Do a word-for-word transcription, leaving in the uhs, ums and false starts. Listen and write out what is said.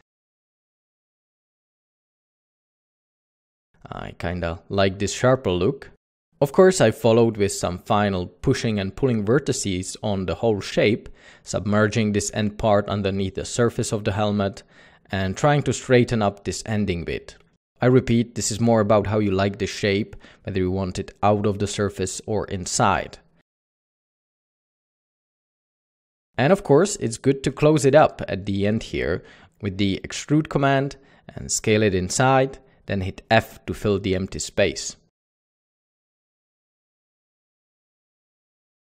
I kinda like this sharper look. Of course, I followed with some final pushing and pulling vertices on the whole shape, submerging this end part underneath the surface of the helmet and trying to straighten up this ending bit. I repeat, this is more about how you like the shape, whether you want it out of the surface or inside. And of course, it's good to close it up at the end here with the extrude command and scale it inside, then hit F to fill the empty space.